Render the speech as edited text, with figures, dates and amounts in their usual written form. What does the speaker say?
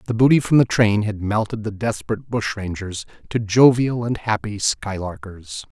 The booty from the train had melted the desperate bushrangers to jovial and happy skylarkers.